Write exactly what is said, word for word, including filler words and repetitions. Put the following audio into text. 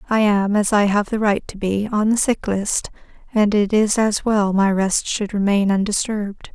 I am, as I have the right to be, on the sick list, and it is as well my rest should remain undisturbed.